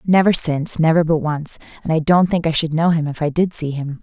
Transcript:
Never since, never but once, and I don't think I should know him if I did see him.